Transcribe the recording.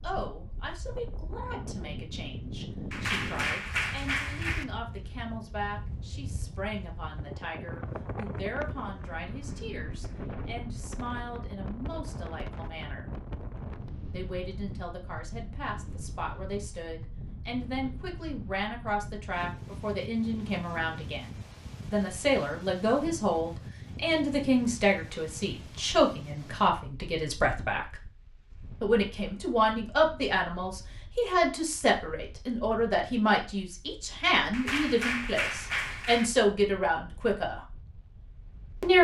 Oh, I shall be glad to make a change, she cried, and leaping off the camel's back, she sprang upon the tiger, who thereupon dried his tears and smiled in a most delightful manner. They waited until the cars had passed the spot where they stood, and then quickly ran across the track before the engine came around again. Then the sailor let go his hold, and the king staggered to a seat, choking and coughing to get his breath back. But when it came to winding up the animals, he had to separate in order that he might use each hand in a different place, and so get around quicker.